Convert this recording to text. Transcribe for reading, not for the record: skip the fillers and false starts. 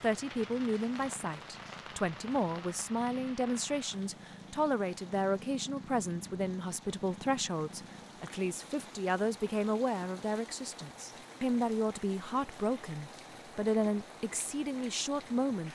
30 people knew them by sight. 20 more, with smiling demonstrations, tolerated their occasional presence within hospitable thresholds. At least 50 others became aware of their existence. Him that he ought to be heartbroken, but in an exceedingly short moment